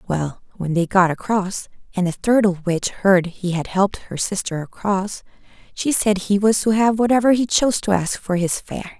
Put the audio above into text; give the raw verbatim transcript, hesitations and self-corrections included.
Well, when they got across, and the Turtle Witch heard he had helped her sister across, she said he was to have whatever he chose to ask for his fare.